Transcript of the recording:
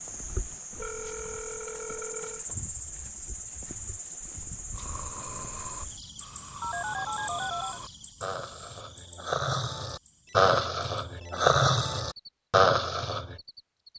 (no speech)